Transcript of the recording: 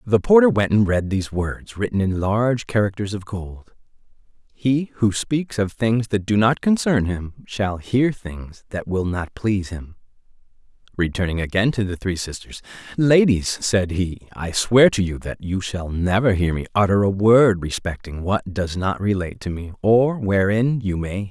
The porter went and read these words written in large characters of gold. He who speaks of things that do not concern him shall hear things that will not please him. Returning again to the 3 sisters, "Ladies," said he, "I swear to you that you shall never hear me utter a word respecting what does not relate to me, or wherein you may